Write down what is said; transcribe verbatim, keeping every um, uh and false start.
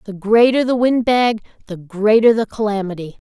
The greater the windbag, the greater the calamity.